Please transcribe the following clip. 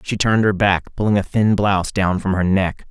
She turned her back, pulling a thin blouse down from her neck.